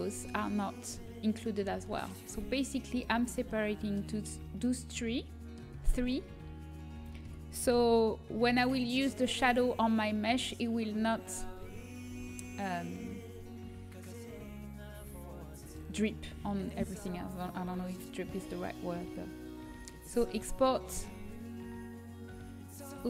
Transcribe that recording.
Those are not included as well. So basically I'm separating those three. So when I will use the shadow on my mesh, it will not drip on everything else. I don't know if drip is the right word, but so export.